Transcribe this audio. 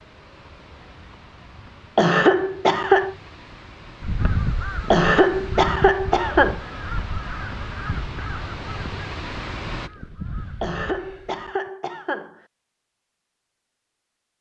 (no speech)